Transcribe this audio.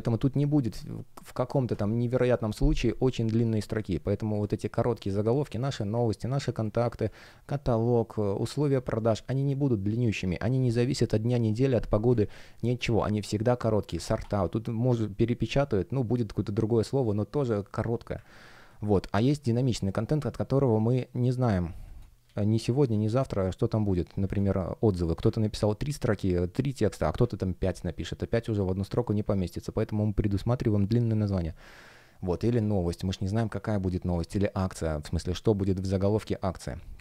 Поэтому тут не будет в каком-то там невероятном случае очень длинные строки. Поэтому вот эти короткие заголовки, наши новости, наши контакты, каталог, условия продаж, они не будут длиннющими. Они не зависят от дня недели, от погоды, ничего. Они всегда короткие. Сорта. Тут может перепечатают, ну будет какое-то другое слово, но тоже короткое. Вот. А есть динамичный контент, от которого мы не знаем ни сегодня, ни завтра, что там будет. Например, отзывы. Кто-то написал 3 строки, 3 текста, а кто-то там 5 напишет. А 5 уже в одну строку не поместится. Поэтому мы предусматриваем длинное название. Вот. Или новость. Мы же не знаем, какая будет новость. Или акция. В смысле, что будет в заголовке акции.